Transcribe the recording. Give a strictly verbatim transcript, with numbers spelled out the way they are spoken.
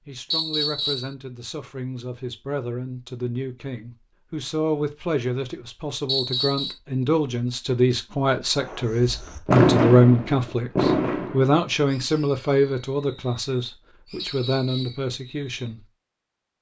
He strongly represented the sufferings of his brethren to the new King, who saw with pleasure that it was possible to grant indulgence to these quiet sectaries and to the Roman Catholics, without showing similar favour to other classes which were then under persecution.